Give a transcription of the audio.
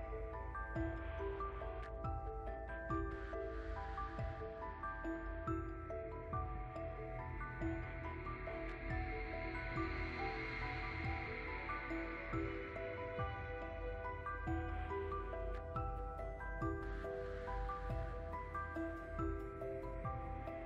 (no speech)